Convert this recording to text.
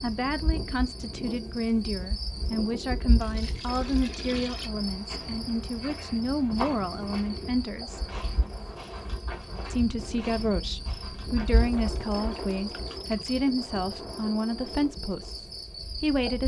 a badly constituted grandeur, in which are combined all the material elements and into which no moral element enters, seemed to see Gavroche, who during this colloquy had seated himself on one of the fence posts. He waited